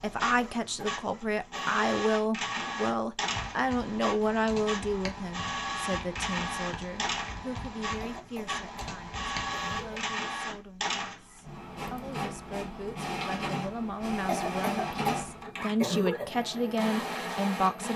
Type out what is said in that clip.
If I catch the culprit, I will, well, I don't know what I will do with him, said the tin soldier, who could be very fierce at times, although he was seldom cross. While they whispered, Boots would let the little Mama Mouse run a piece, then she would catch it again and box it